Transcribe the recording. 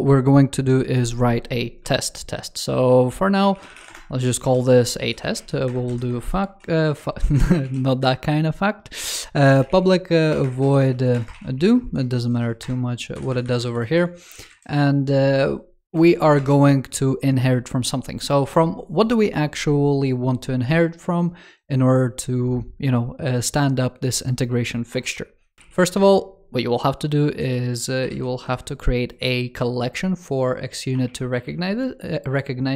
we're going to do is write a test. So for now, let's just call this a test. We'll do fact, not that kind of fact. Public void do. It doesn't matter too much what it does over here. And we are going to inherit from something. So from what do we actually want to inherit from in order to, stand up this integration fixture? First of all, what you will have to do is you will have to create a collection for XUnit to recognize